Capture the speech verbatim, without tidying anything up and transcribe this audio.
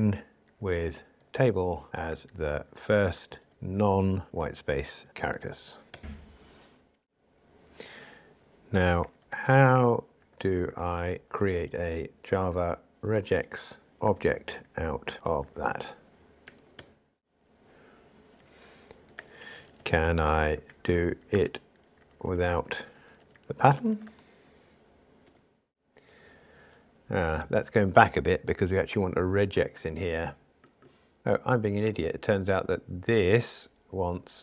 with table as the first non-white space characters. Now, how do I create a Java regex object out of that? Can I do it without the pattern? Ah, that's going back a bit because we actually want a regex in here. Oh, I'm being an idiot. It turns out that this wants